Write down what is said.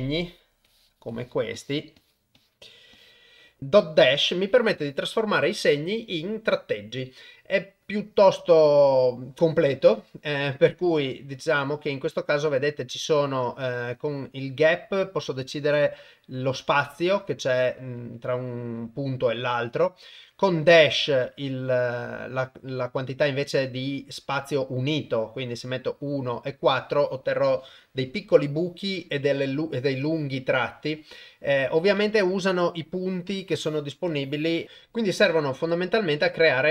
come questi. .dash mi permette di trasformare i segni in tratteggi. È piuttosto completo, per cui diciamo che in questo caso vedete ci sono con il gap posso decidere lo spazio che c'è tra un punto e l'altro, con dash la quantità invece di spazio unito, quindi se metto 1 e 4 otterrò dei piccoli buchi e dei lunghi tratti. Ovviamente usano i punti che sono disponibili, quindi servono fondamentalmente a creare